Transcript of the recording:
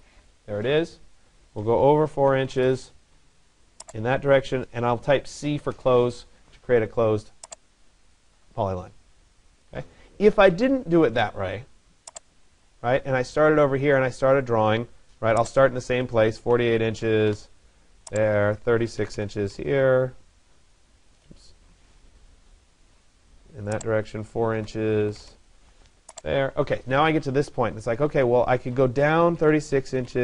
There it is. We'll go over 4 inches in that direction, and I'll type C for close to create a closed polyline. Okay? If I didn't do it that way, right, and I started over here and I started drawing, right, I'll start in the same place, 48 inches there, 36 inches here, in that direction, 4 inches there. Okay, now I get to this point. It's like, okay, well, I could go down 36 inches.